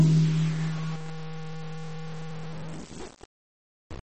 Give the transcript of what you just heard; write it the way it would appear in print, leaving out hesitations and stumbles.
(no speech)